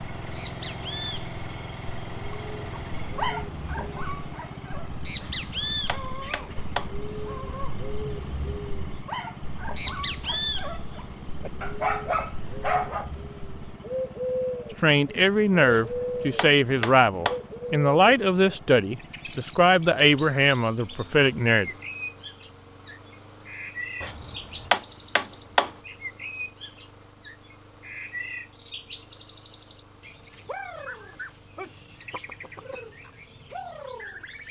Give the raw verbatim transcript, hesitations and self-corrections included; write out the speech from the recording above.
Strained every nerve to save his rival. In the light of this study, describe the Abraham of the prophetic narrative.